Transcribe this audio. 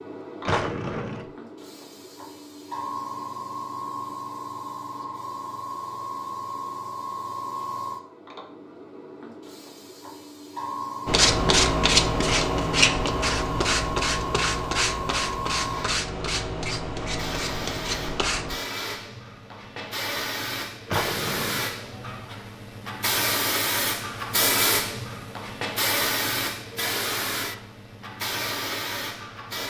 (no speech)